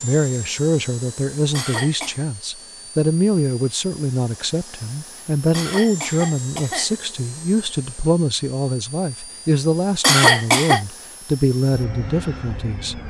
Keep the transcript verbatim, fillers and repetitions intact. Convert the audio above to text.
Mary assures her that there isn't the least chance, that Amelia would certainly not accept him, and that an old German of sixty, used to diplomacy all his life, is the last man in the world to be led into difficulties.